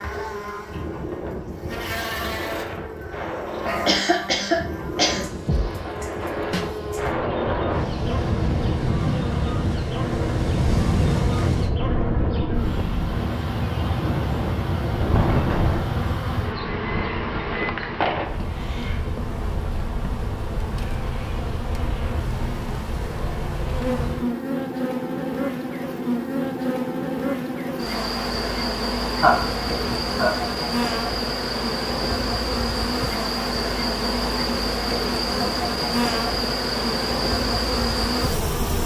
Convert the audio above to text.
(no speech)